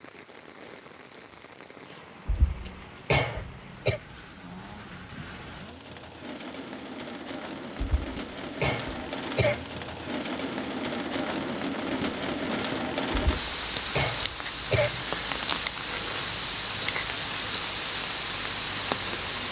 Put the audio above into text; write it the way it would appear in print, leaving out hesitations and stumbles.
(no speech)